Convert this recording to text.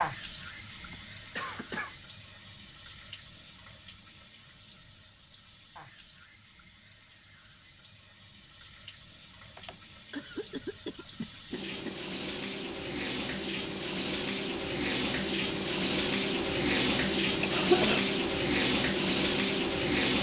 (no speech)